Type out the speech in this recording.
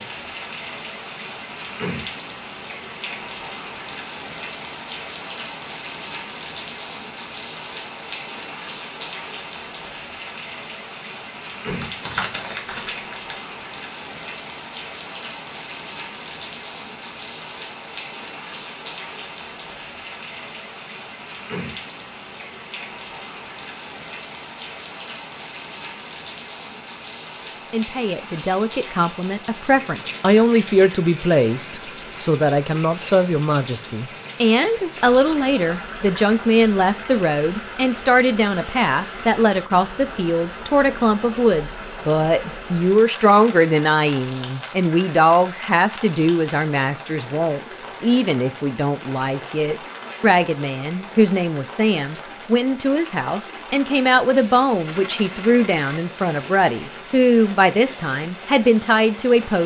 And pay it the delicate compliment of preference. I only fear to be placed, so that I cannot serve your majesty. And a little later, the junk man left the road and started down a path that led across the fields toward a clump of woods. But you're stronger than I am, and we dogs have to do as our masters want, even if we don't like it. Ragged Man, whose name was Sam, went into his house and came out with a bone which he threw down in front of Ruddy, who, by this time, had been tied to a post